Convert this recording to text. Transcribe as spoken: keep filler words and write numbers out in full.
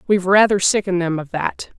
We've rather sickened them of that.